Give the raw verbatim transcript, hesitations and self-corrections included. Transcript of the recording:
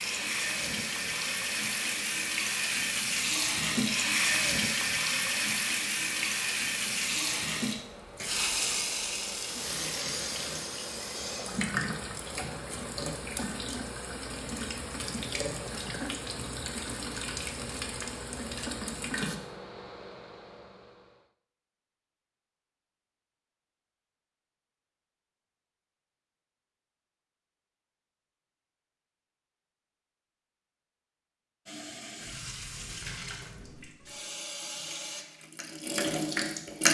(no speech)